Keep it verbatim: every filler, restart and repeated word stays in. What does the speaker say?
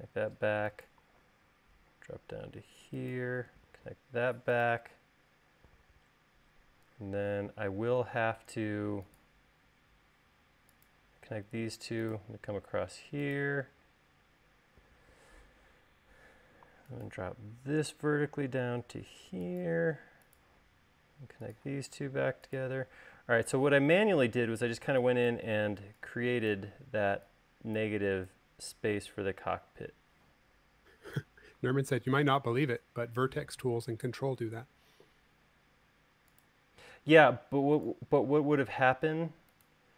Connect that back. Drop down to here. Connect that back. And then I will have to connect these two and come across here. And drop this vertically down to here. And connect these two back together. All right, so what I manually did was I just kind of went in and created that negative space for the cockpit. Nerman said, you might not believe it, but Vertex tools and Control do that. Yeah, but what, but what would have happened